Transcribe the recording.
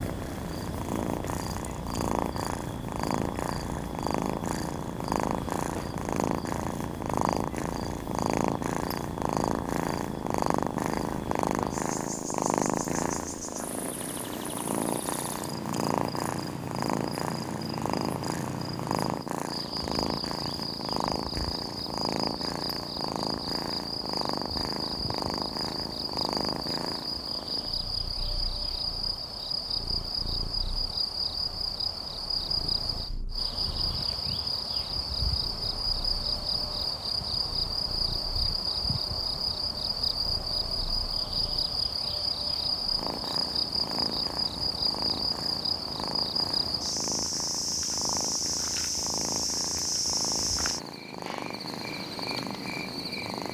(no speech)